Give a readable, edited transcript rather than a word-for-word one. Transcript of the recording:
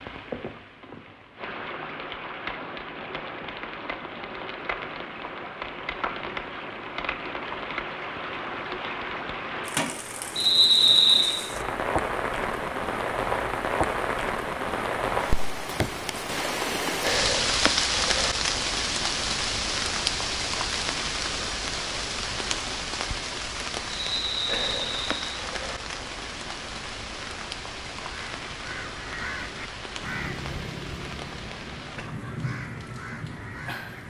(no speech)